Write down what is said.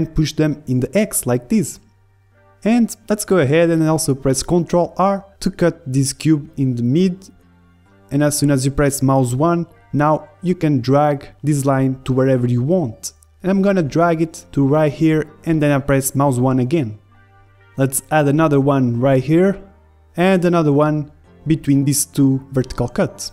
push them in the X like this. And let's go ahead and also press Ctrl R to cut this cube in the mid. And as soon as you press mouse 1, now you can drag this line to wherever you want. And I'm gonna drag it to right here, and then I press mouse 1 again. Let's add another one right here and another one between these two vertical cuts.